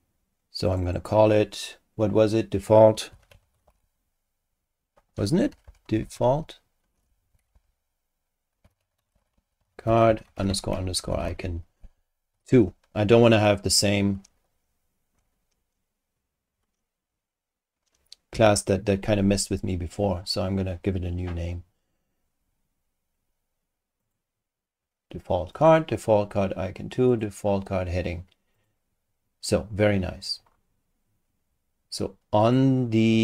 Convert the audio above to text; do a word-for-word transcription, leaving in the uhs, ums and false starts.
So I'm going to call it, what was it? Default. Wasn't it? Default. Card underscore underscore icon two. I don't want to have the same class that, that kind of messed with me before. So I'm going to give it a new name. Default card, default card icon two, default card heading. So very nice. So on the